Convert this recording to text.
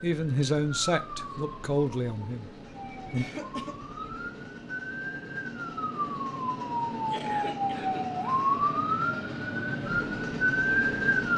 Even his own sect looked coldly on him.